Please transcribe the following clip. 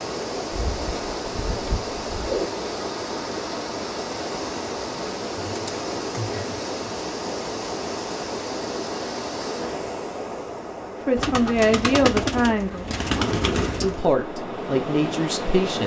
Fruits from the idea of a triangle. Two-part, like nature's patience.